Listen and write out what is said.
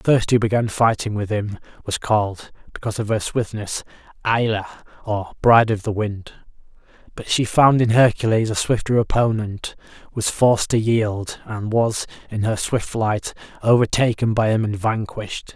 Those who began fighting with him was called, because of her swiftness, Aila, or Bride of the Wind. But she found in Hercules a swifter opponent, was forced to yield, and was, in her swift flight, overtaken by him and vanquished.